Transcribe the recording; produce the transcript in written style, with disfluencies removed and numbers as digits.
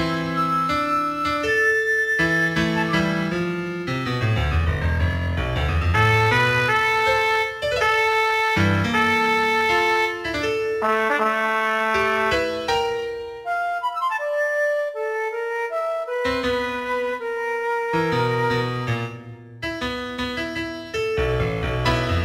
(no speech)